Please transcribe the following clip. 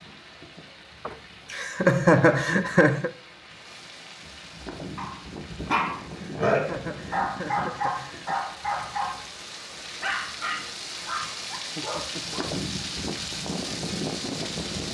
(no speech)